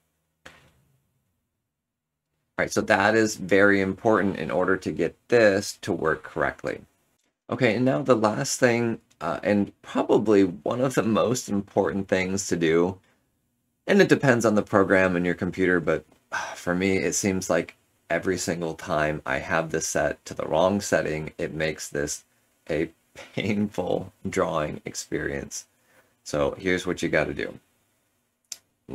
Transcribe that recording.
Right, so that is very important in order to get this to work correctly. Okay, and now the last thing, and probably one of the most important things to do, and it depends on the program and your computer, but for me, it seems like every single time I have this set to the wrong setting, it makes this a painful drawing experience. So here's what you got to do.